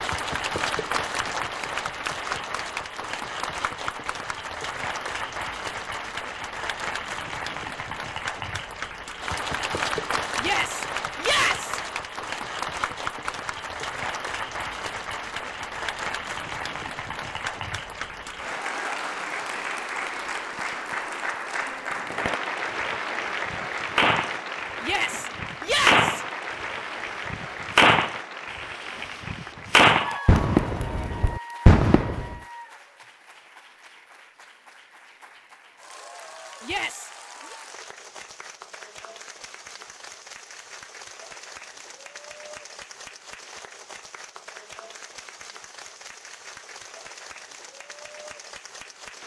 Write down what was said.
Yes!